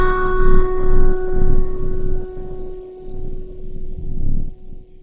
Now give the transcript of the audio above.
(no speech)